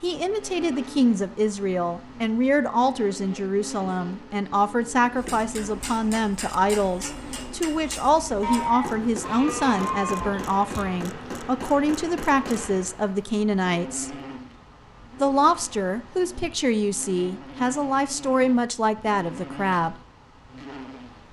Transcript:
He imitated the kings of Israel and reared altars in Jerusalem and offered sacrifices upon them to idols, to which also he offered his own son as a burnt offering, according to the practices of the Canaanites. The lobster, whose picture you see, has a life story much like that of the crab.